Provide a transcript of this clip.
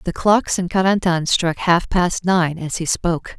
The clocks in Carantan struck 9:30 as he spoke.